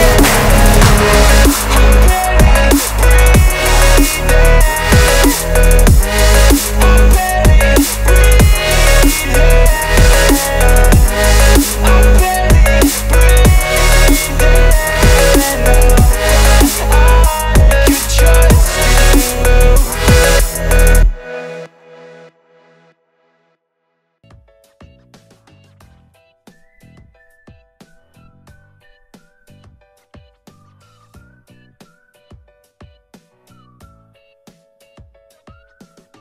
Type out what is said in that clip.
(no speech)